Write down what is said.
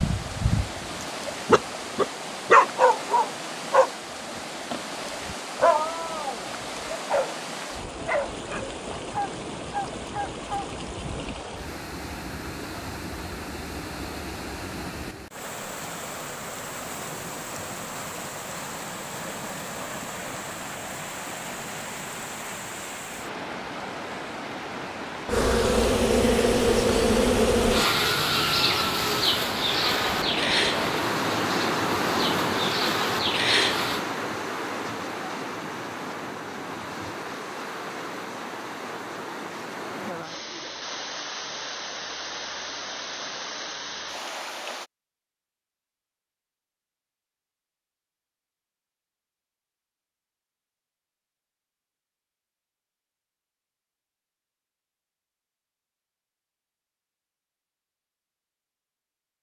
(no speech)